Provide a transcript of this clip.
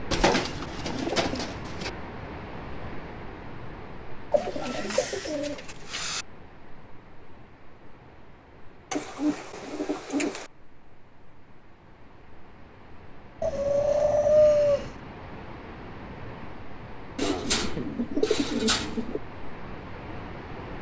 (no speech)